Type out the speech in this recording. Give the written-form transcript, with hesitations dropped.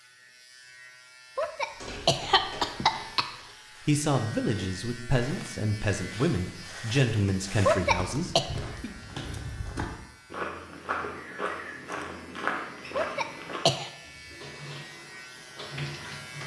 He saw villages with peasants and peasant women, gentlemen's country houses.